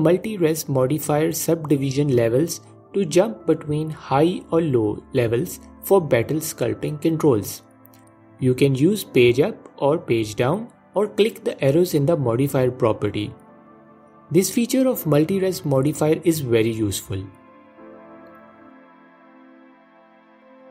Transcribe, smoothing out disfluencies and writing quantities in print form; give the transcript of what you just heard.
multi-res modifier subdivision levels to jump between high or low levels for battle sculpting controls. You can use page up or page down or click the arrows in the modifier property. This feature of multi-res modifier is very useful.